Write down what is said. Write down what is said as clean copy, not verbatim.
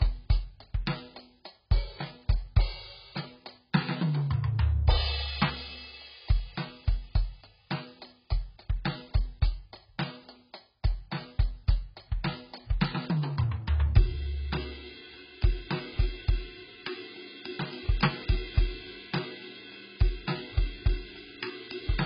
(no speech)